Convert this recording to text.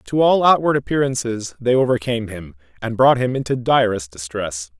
To all outward appearances they overcame him, and brought him into direst distress.